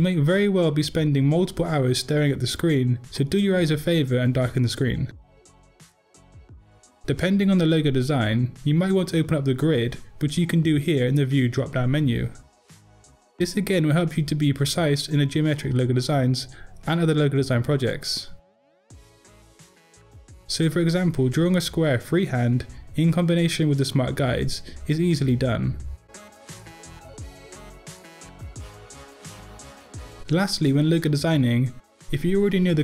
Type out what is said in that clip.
You may very well be spending multiple hours staring at the screen, so do your eyes a favour and darken the screen. Depending on the logo design, you might want to open up the grid, which you can do here in the View drop-down menu. This again will help you to be precise in the geometric logo designs and other logo design projects. So for example, drawing a square freehand in combination with the smart guides is easily done. Lastly, when logo designing, if you already know the